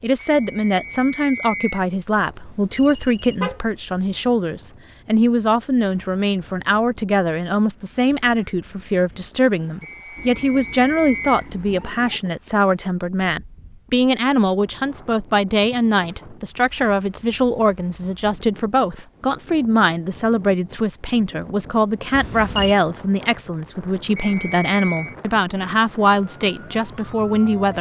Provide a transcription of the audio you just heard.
It is said that Manette sometimes occupied his lap, while 2 or 3 kittens perched on his shoulders, and he was often known to remain for an hour together in almost the same attitude for fear of disturbing them. Yet he was generally thought to be a passionate, sour-tempered man. Being an animal which hunts both by day and night, the structure of its visual organs is adjusted for both. Gottfried Mind, the celebrated Swiss painter, was called the Cat Raphael from the excellence with which he painted that animal, about in a half-wild state just before windy weather.